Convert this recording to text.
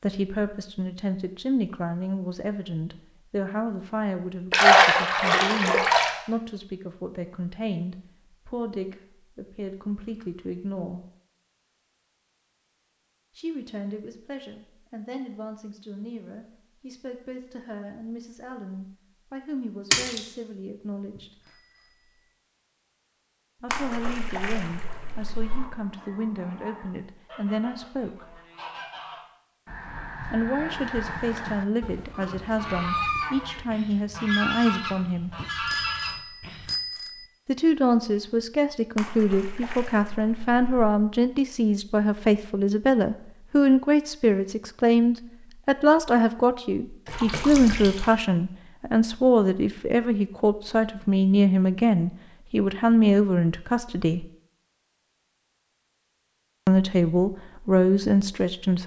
That he purposed and attempted chimney climbing was evident, though how the fire would have exhausted his pantaloons, not to speak of what they contained, poor Dick appeared completely to ignore. She returned it with pleasure, and then advancing still nearer, he spoke both to her and Mrs. Allen, by whom he was very civilly acknowledged. "I saw her leave the room. I saw you come to the window and open it, and then I spoke." "And why should his face turn livid, as it has done, each time he has seen my eyes upon him?" The two dances were scarcely concluded before Catherine found her arm gently seized by her faithful Isabella, who in great spirits exclaimed, "At last I have got you!" He flew into a passion, and swore that if ever he caught sight of me near him again, he would hand me over into custody. On the table, rose and stretched himself